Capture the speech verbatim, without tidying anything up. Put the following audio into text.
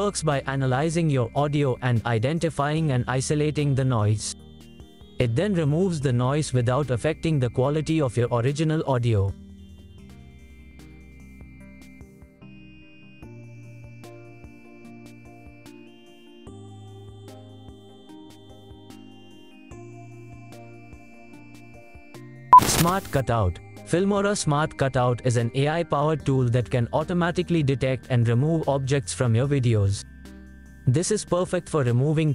works by analyzing your audio and identifying and isolating the noise. It then removes the noise without affecting the quality of your original audio. Smart Cutout. Filmora Smart Cutout is an A I-powered tool that can automatically detect and remove objects from your videos. This is perfect for removing